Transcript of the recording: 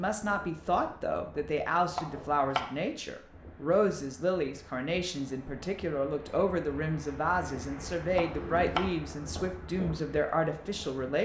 Must not be thought, though, that they ousted the flowers of nature. Roses, lilies, carnations in particular looked over the rims of vases and surveyed the bright leaves and swift blooms of their artificial relations.